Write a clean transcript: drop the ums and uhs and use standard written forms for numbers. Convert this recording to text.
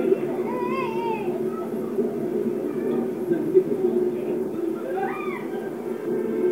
(no speech)